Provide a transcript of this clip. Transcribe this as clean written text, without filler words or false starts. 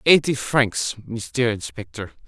80 francs, Mr. Inspector.